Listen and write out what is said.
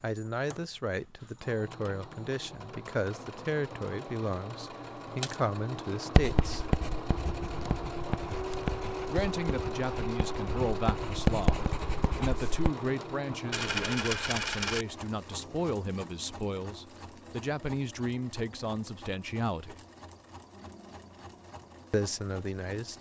I deny this right to the territorial condition, because the territory belongs in common to the states. Granting that the Japanese can hurl back the Slav, and that the two great branches of the Anglo-Saxon race do not despoil him of his spoils, the Japanese dream takes on substantiality. Citizen of the United States.